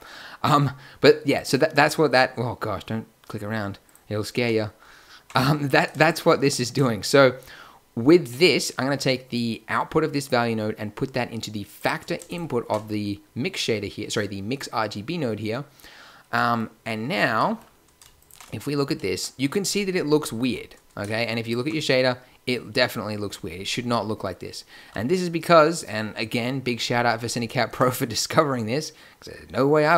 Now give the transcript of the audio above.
But yeah, so that's what that... Oh gosh, don't click around. It'll scare you. That's what this is doing. So with this, I'm going to take the output of this value node and put that into the factor input of the mix shader here. Sorry, the mix RGB node here. And now, if we look at this, you can see that it looks weird. Okay, and if you look at your shader, it definitely looks weird. It should not look like this. And this is because, and again, big shout out for Cinecat Pro for discovering this, because there's no way I